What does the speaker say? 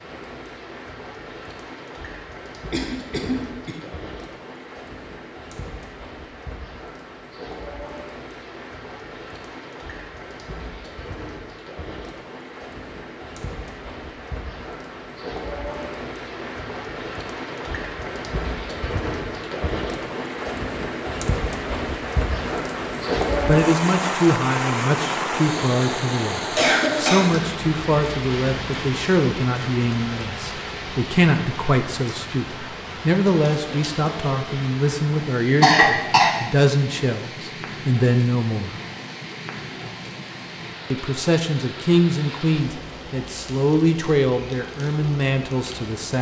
But it is much too high and much too far to the left. So much too far to the left that they surely cannot be aiming at us. They cannot be quite so stupid. Nevertheless, we stop talking and listen with our ears to a dozen shells, and then no more. The processions of kings and queens had slowly trailed their ermine mantles to the south.